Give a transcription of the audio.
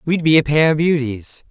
we'd be a pair of beauties.